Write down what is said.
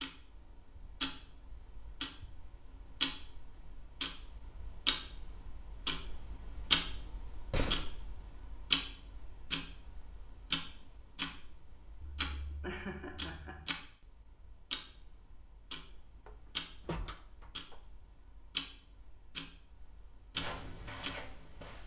(no speech)